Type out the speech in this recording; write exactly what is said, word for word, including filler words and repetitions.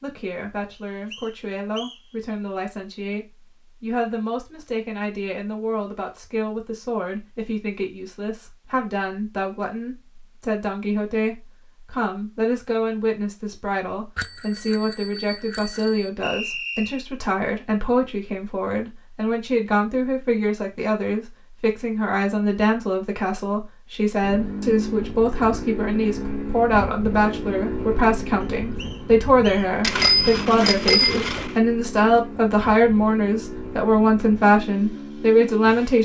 Look here, Bachelor Corchuelo, returned the licentiate. You have the most mistaken idea in the world about skill with the sword, if you think it useless. Have done, thou glutton, said Don Quixote. Come, let us go and witness this bridal, and see what the rejected Basilio does. Interest retired, and Poetry came forward, and when she had gone through her figures like the others, fixing her eyes on the damsel of the castle, she said, "'Tis which both housekeeper and niece poured out on the bachelor were past counting. They tore their hair, they clawed their faces, and in the style of the hired mourners that were once in fashion, they raised a lamentation